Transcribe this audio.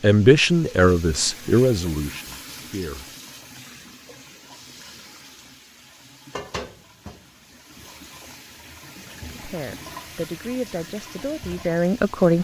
Ambition, avarice, irresolution, fear. Pear. The degree of digestibility varying according